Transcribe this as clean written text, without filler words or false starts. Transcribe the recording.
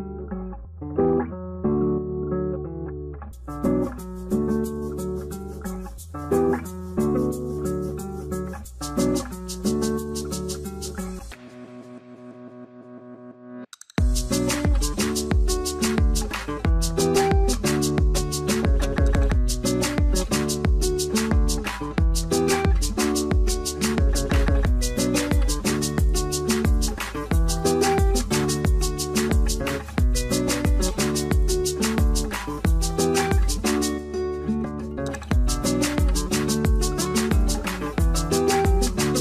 (no speech)